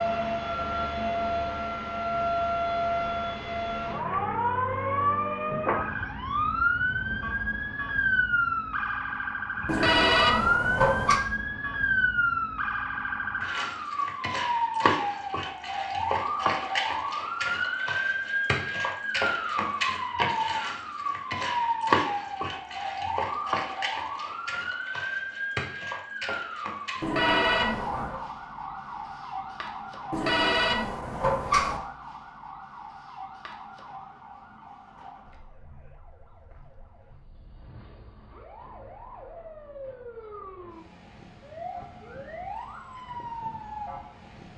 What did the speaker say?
(no speech)